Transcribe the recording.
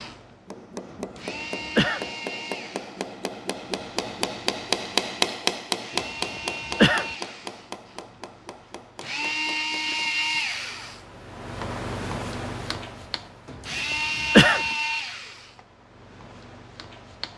(no speech)